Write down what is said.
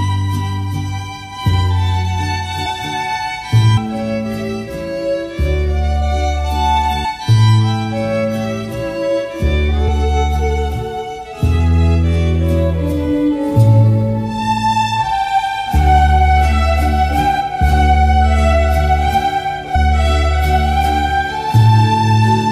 (no speech)